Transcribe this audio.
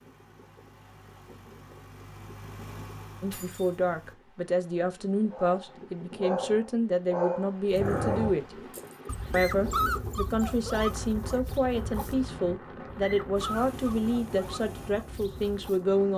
before dark, but as the afternoon passed, it became certain that they would not be able to do it. However, the countryside seemed so quiet and peaceful that it was hard to believe that such dreadful things were going